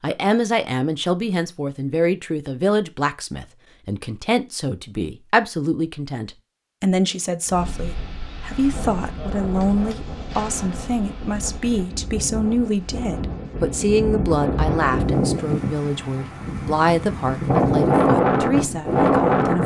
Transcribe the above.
I am as I am, and shall be henceforth in very truth a village blacksmith, and content so to be, absolutely content. And then she said softly, have you thought what a lonely, awesome thing it must be to be so newly dead? But seeing the blood, I laughed and strode villageward, blithe of heart and light of foot. Teresa, I called in a